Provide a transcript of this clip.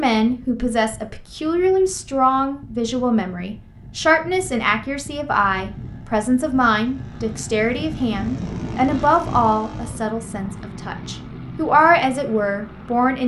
Men who possess a peculiarly strong visual memory, sharpness and accuracy of eye, presence of mind, dexterity of hand, and above all, a subtle sense of touch, who are, as it were, born